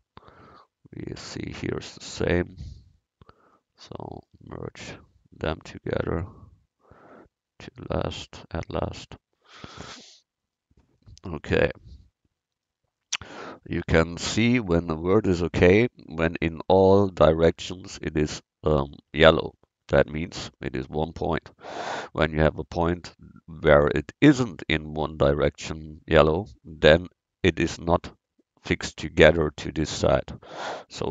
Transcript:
We see here's the same. So merge them together at last. Okay. You can see when the word is okay, when in all directions it is yellow. That means it is 1 point. When you have a point where it isn't in one direction yellow, then it is not fixed together to this side. So